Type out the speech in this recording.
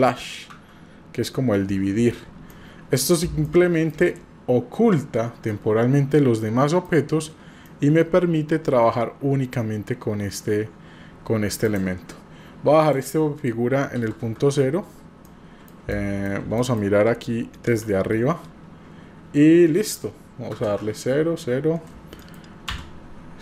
slash, que es como el dividir. Esto simplemente oculta temporalmente los demás objetos y me permite trabajar únicamente con este elemento. Voy a dejar esta figura en el punto 0. Vamos a mirar aquí desde arriba y listo. Vamos a darle 0, 0.